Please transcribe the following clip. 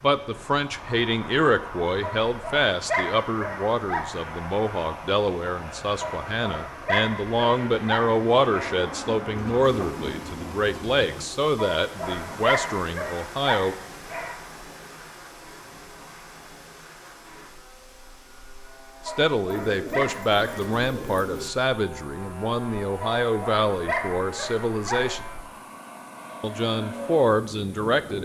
But the French-hating Iroquois held fast the upper waters of the Mohawk, Delaware, and Susquehanna, and the long but narrow watershed sloping northerly to the Great Lakes, so that the westering Ohio steadily they pushed back the rampart of savagery and won the Ohio Valley for civilization. John Forbes and directed